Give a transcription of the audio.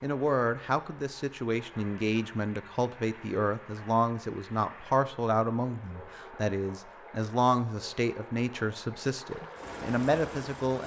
In a word, how could this situation engage men to cultivate the earth as long as it was not parcelled out among them, that is, as long as a state of nature subsisted? In a metaphysical